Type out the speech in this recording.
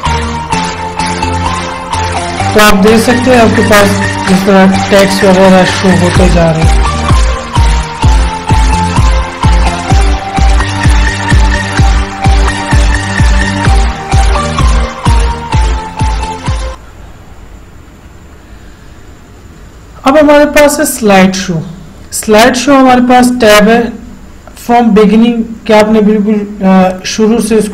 तो आप देख सकते हैं आपके पास जिस तरह टैक्स वगैरह शो होते जा रहे हैं। अब हमारे पास है स्लाइड शो। स्लाइड शो हमारे पास टैब है फ्रॉम बिगिनिंग, क्या आपने बिल्कुल शुरू से